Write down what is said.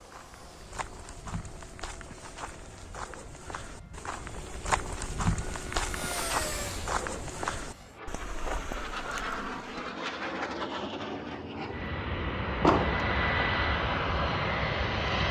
(no speech)